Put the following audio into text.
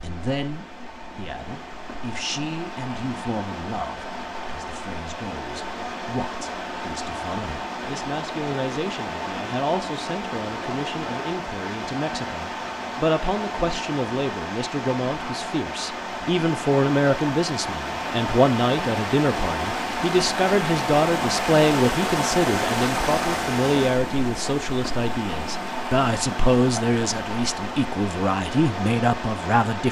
And then, he added, if she and you fall in love, as the phrase goes, what is to follow? This masculinization idea had also sent her on a commission of inquiry into Mexico. But upon the question of labor, Mr. Gaumont was fierce, even for an American businessman, and one night at a dinner party, he discovered his daughter displaying what he considered an improper familiarity with socialist ideas. I suppose there is at least an equal variety, made up of rather different